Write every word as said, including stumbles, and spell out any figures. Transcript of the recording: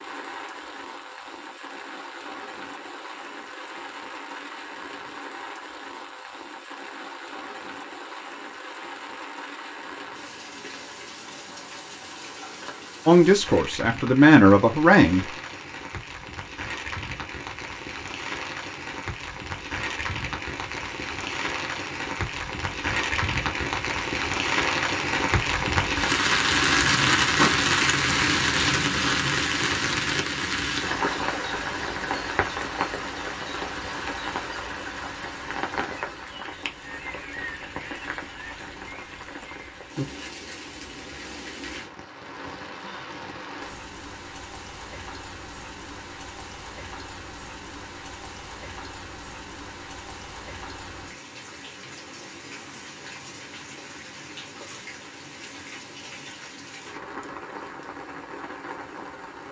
Long discourse after the manner of a harangue.